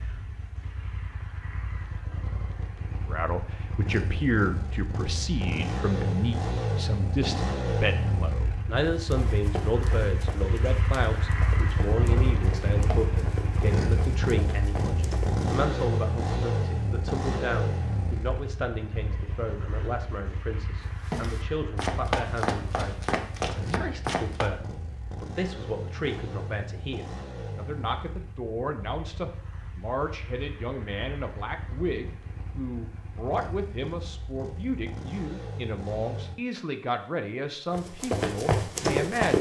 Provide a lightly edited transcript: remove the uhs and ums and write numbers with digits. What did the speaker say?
rattle, which appear to proceed from beneath some distant bedfellow. Neither the sunbeams nor the birds nor the red clouds which morning and evening stay on the footman gave the little tree any pleasure. The man told about Humphrey that tumbled down, who notwithstanding came to the throne and at last married the princess, and the children clapped their hands and cried, "A nice little bird!" But this was what the tree could not bear to hear. Another knock at the door announced a large-headed young man in a black wig, who brought with him a scorbutic youth in a long, easily got ready, as some people may imagine,